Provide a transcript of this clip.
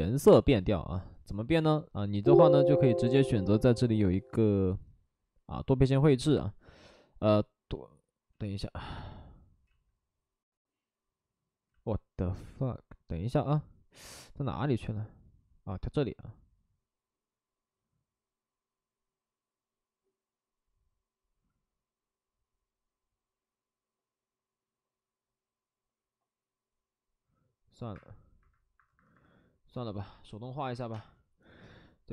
颜色变掉啊，怎么变呢？啊，你的话呢就可以直接选择在这里有一个多边线绘制啊，等一下 ，What the fuck？ 等一下啊，在哪里去了？啊，在这里啊。算了吧，手动画一下吧。